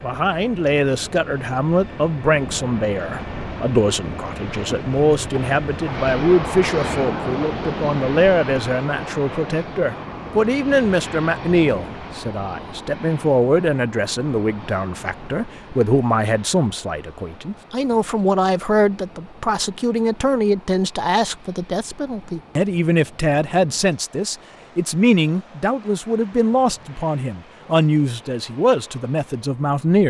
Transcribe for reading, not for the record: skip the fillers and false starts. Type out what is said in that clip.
Behind lay the scattered hamlet of Branksome-Bare, a dozen cottages at most, inhabited by rude fisher folk who looked upon the laird as their natural protector. "Good evening, Mr. MacNeil," said I, stepping forward and addressing the Wigtown factor, with whom I had some slight acquaintance. "I know from what I've heard that the prosecuting attorney intends to ask for the death penalty." And even if Tad had sensed this, its meaning doubtless would have been lost upon him, unused as he was to the methods of mountaineers.